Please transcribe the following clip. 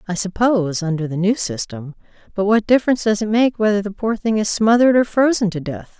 I suppose, under the new system, but what difference does it make whether the poor thing is smothered or frozen to death?